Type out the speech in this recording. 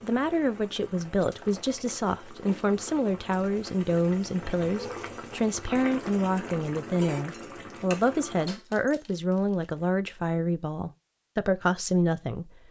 The matter of which it was built was just as soft, and formed similar towers and domes and pillars, transparent and rocking in the thin air, while above his head our earth was rolling like a large fiery ball. Supper cost him nothing.